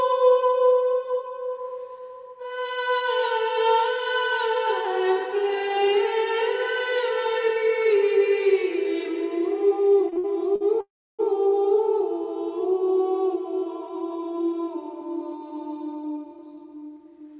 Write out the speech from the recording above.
(no speech)